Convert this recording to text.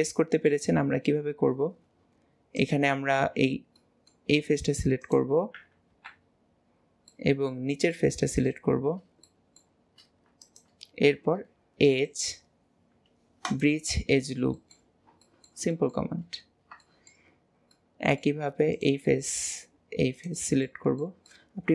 Guess করতে পেরেছেন আমরা কিভাবে করব। এখানে আমরা এই ফেসটা সিলেক্ট করব এবং নিচের ফেসটা সিলেক্ট করব, এরপর age bridge age loop, simple command. একইভাবে এই ফেস সিলেক্ট করব।